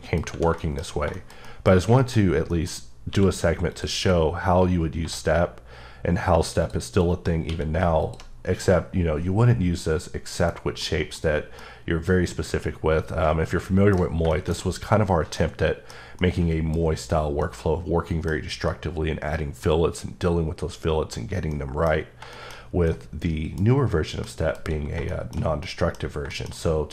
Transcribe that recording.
came to working this way. But I just wanted to at least do a segment to show how you would use step and how step is still a thing even now, except, you know, you wouldn't use this except with shapes that you're very specific with. If you're familiar with Moy, this was kind of our attempt at making a Moy style workflow of working very destructively and adding fillets and dealing with those fillets and getting them right, with the newer version of step being a non-destructive version. So